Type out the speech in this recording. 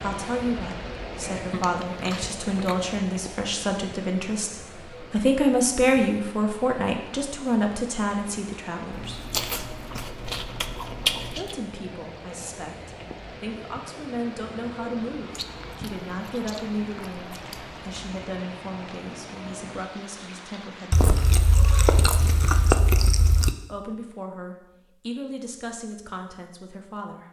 "I'll tell you what," said her father, anxious to indulge her in this fresh subject of interest. "I think I must spare you for a fortnight, just to run up to town and see the travelers. Hilton people, I suspect, think Oxford men don't know how to move." She did not get up and leave the room, as she had done in former days, when his abruptness and his temper had opened before her, eagerly discussing its contents with her father.